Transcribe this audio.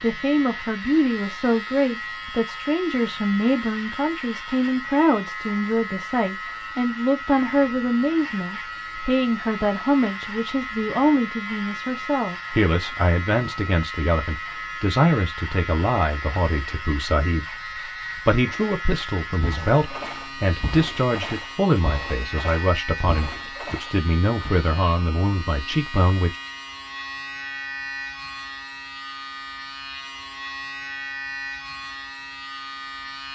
The fame of her beauty was so great that strangers from neighboring countries came in crowds to enjoy the sight, and looked on her with amazement, paying her that homage which is due only to Venus herself. Fearless, I advanced against the elephant, desirous to take alive the haughty Tippoo Sahib. But he drew a pistol from his belt and discharged it full in my face as I rushed upon him, which did me no further harm than wound my cheekbone, which